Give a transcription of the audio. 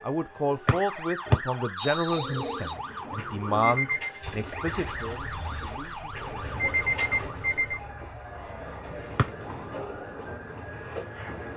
I would call forthwith upon the General himself and demand in explicit terms a solution.